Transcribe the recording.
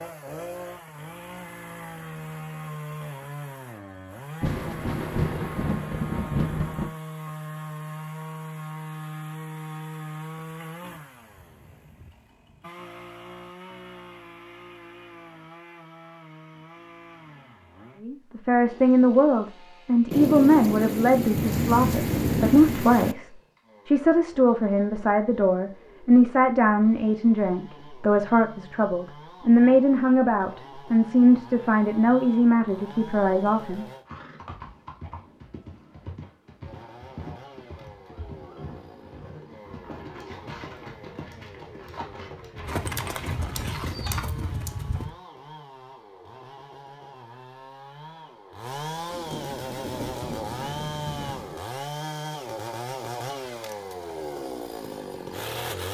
The fairest thing in the world, and evil men would have led thee to slaughter, but not twice. She set a stool for him beside the door, and he sat down and ate and drank, though his heart was troubled, and the maiden hung about, and seemed to find it no easy matter to keep her eyes off him.